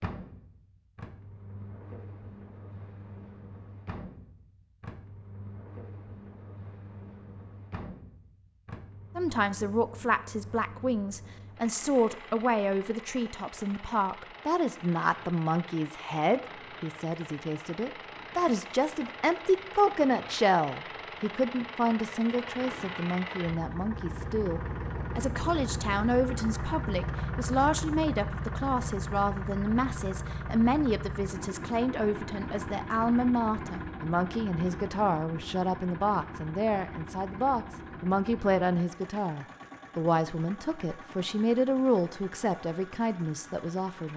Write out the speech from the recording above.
Sometimes the rook flapped his black wings and soared away over the treetops in the park. "That is not the monkey's head," he said as he tasted it. "That is just an empty coconut shell." He couldn't find a single trace of the monkey in that monkey stew. As a college town, Overton's public was largely made up of the classes rather than the masses, and many of the visitors claimed Overton as their alma mater. The monkey and his guitar were shut up in the box, and there, inside the box, the monkey played on his guitar. The wise woman took it, for she made it a rule to accept every kindness that was offered her.